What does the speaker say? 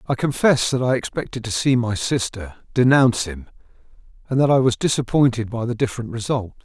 I confess that I expected to see my sister denounce him, and that I was disappointed by the different result.